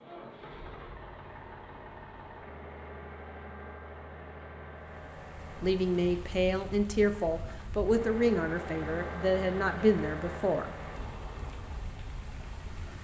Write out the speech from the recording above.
leaving May pale and tearful, but with a ring on her finger that had not been there before.